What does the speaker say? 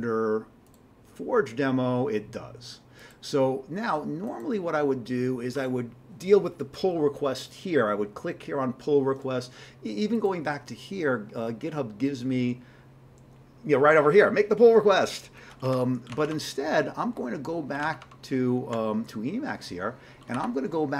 under Forge demo, it does. So now, normally what I would do is I would deal with the pull request here. I would click here on pull request. Even going back to here, GitHub gives me, right over here, make the pull request. But instead, I'm going to go back to Emacs here, and I'm going to go back